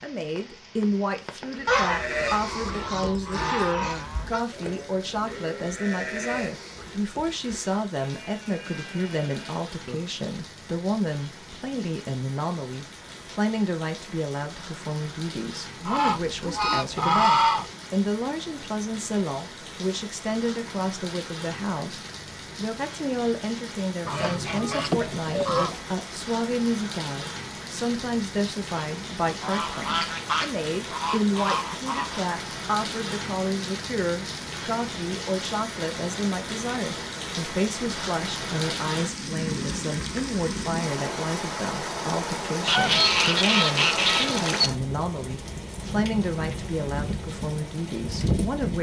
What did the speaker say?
Made in white fluted cap offered the callers liqueur, coffee, or chocolate as they might desire. Before she saw them, Edna could hear them in altercation, the woman, plainly an anomaly, claiming the right to be allowed to perform her duties, one of which was to answer the bell. In the large and pleasant salon, which extended across the width of the house, the Ratignolles entertained their friends once a fortnight with a soirée musicale, sometimes diversified by card playing. A maid in white fluted cap offered the callers liqueur, coffee, or chocolate as they might desire. Her face was flushed and her eyes flamed with some inward fire that lighted the altercation. The woman, clearly an anomaly, claiming the right to be allowed to perform her duties, one of which